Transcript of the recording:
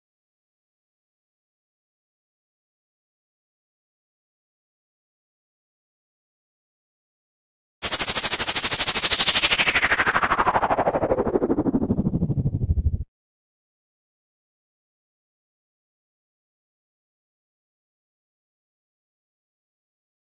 (no speech)